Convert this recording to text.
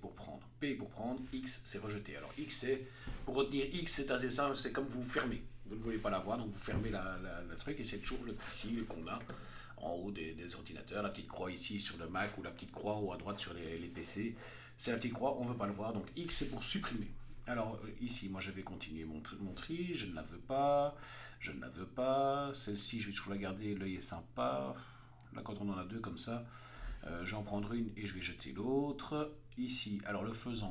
pour prendre. P pour prendre, X c'est rejeter. Alors X c'est, pour retenir X c'est assez simple, c'est comme vous fermez. Vous ne voulez pas la voir, donc vous fermez le truc et c'est toujours le petit sigle qu'on a en haut des ordinateurs. La petite croix ici sur le Mac ou la petite croix haut à droite sur les PC. C'est la petite croix, on ne veut pas le voir, donc X c'est pour supprimer. Alors ici, moi je vais continuer mon tri, je ne la veux pas, celle-ci je vais toujours la garder, l'œil est sympa. Là quand on en a deux comme ça, j'en prendrai une et je vais jeter l'autre. Ici, alors le faisant,